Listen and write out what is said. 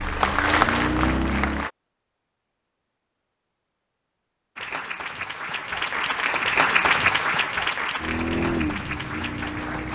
(no speech)